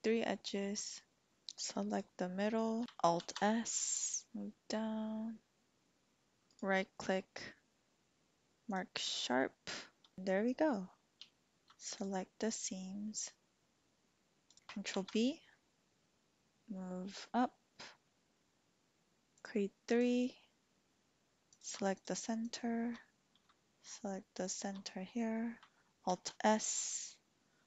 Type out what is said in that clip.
3 edges. Select the middle, Alt S, move down, right click, mark sharp. There we go. Select the seams, Control B, move up, create 3, select the center here, Alt S,